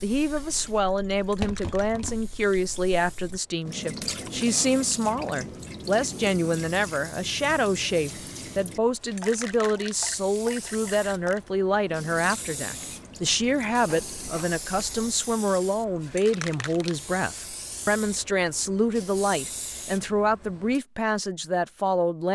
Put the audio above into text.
The heave of a swell enabled him to glance in curiously after the steamship. She seemed smaller, less genuine than ever, a shadow shape that boasted visibility solely through that unearthly light on her afterdeck. The sheer habit of an accustomed swimmer alone bade him hold his breath. Remonstrance saluted the light, and throughout the brief passage that followed,